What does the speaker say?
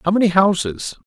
How many houses?